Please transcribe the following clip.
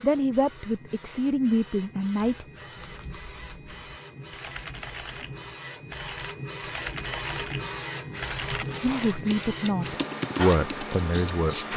Then he wept with exceeding weeping, and night he who sleepeth not. Work when there is work.